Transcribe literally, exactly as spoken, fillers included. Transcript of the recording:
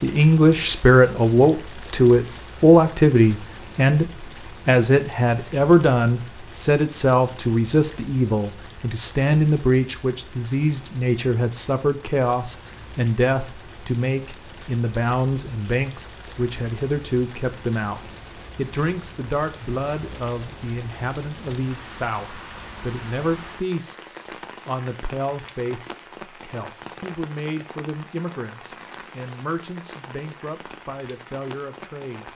The English spirit awoke to its full activity, and, as it had ever done, set itself to resist the evil, and to stand in the breach which diseased nature had suffered chaos and death to make in the bounds and banks which had hitherto kept them out. It drinks the dark blood of the inhabitant of the South, but it never feasts on the pale-faced Celt. These were made for the immigrants and merchants bankrupt by the failure of trade.